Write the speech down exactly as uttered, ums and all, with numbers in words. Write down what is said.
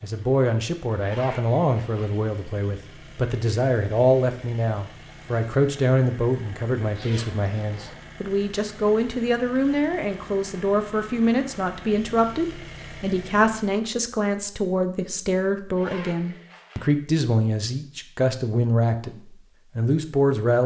As a boy on shipboard, I had often longed for a little whale to play with, but the desire had all left me now, for I crouched down in the boat and covered my face with my hands. Could we just go into the other room there and close the door for a few minutes, not to be interrupted? And he cast an anxious glance toward the stair door again. It creaked dismally as each gust of wind racked it, and loose boards rattled